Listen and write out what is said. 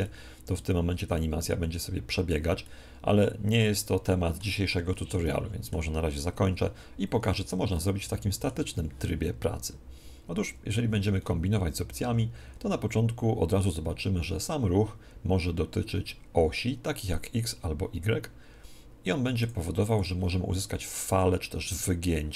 to w tym momencie ta animacja będzie sobie przebiegać, ale nie jest to temat dzisiejszego tutorialu, więc może na razie zakończę i pokażę, co można zrobić w takim statycznym trybie pracy. Otóż, jeżeli będziemy kombinować z opcjami, to na początku od razu zobaczymy, że sam ruch może dotyczyć osi, takich jak X albo Y, i on będzie powodował, że możemy uzyskać fale czy też wygięcie.